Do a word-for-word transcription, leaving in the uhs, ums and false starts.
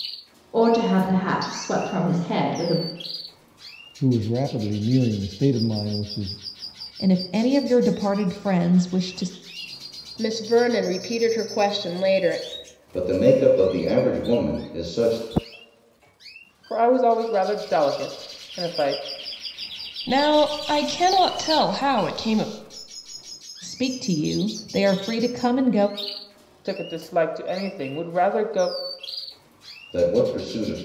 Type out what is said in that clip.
or to have the hat swept from his head with a... Who was rapidly nearing the state of mind which is... And if any of your departed friends wish to... Miss Vernon repeated her question later. But the makeup of the average woman is such... For I was always rather delicate in a fight. Now, I cannot tell how it came up. Speak to you. They are free to come and go. Took a dislike to anything, would rather go... That what pursuit of